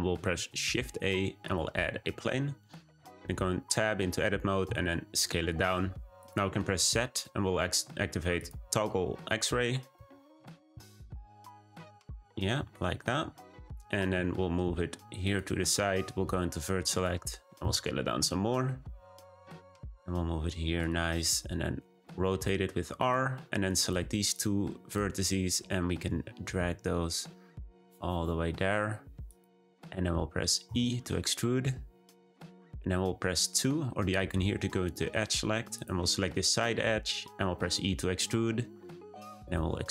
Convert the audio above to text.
We'll press Shift A and we'll add a plane. Then go and tab into edit mode and then scale it down. Now we can press Z and we'll activate toggle X-ray. Yeah, like that. And then we'll move it here to the side. We'll go into vert select and we'll scale it down some more. And we'll move it here, nice. And then rotate it with R and then select these two vertices and we can drag those all the way there. And then we'll press E to extrude. And then we'll press 2 or the icon here to go to edge select. And we'll select this side edge and we'll press E to extrude. And we'll